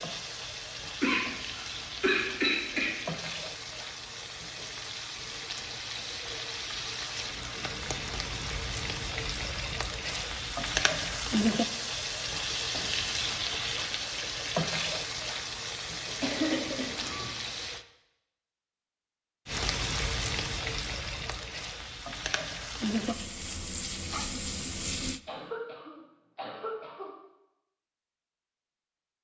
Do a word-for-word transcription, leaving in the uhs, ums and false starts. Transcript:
(no speech)